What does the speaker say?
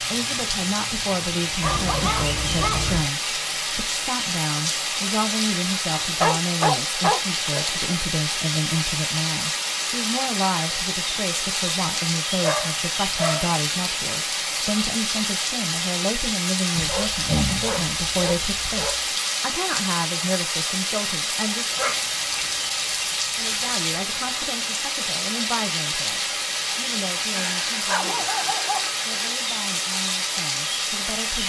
Elizabeth had not before believed him capable of such assurance, but she sat down, resolving within herself to go on their ways in future to the impudence of an impudent man. She was more alive to the disgrace which her want of new clothes had bequeathed her daughter's nuptials than to any sense of shame that her eloping and living with Wilson was a fortnight before they took place. I cannot have his nervous system jolted and his value as a confidential secretary and advisor in today, even though feeling temporarily was laid by an honorable friend for the better